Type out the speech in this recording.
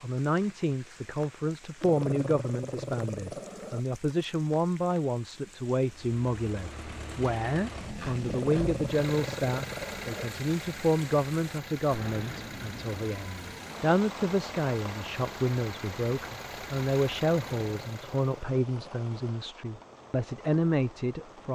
On the 19th, the conference to form a new government disbanded, and the opposition one by one slipped away to Mogilev, where, under the wing of the General Staff, they continued to form government after government until the end. Down the Tverskaya, the shop windows were broken, and there were shell holes and torn up paving stones in the street, lest it emanated from